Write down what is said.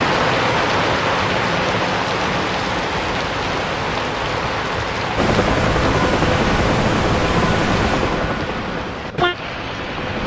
(no speech)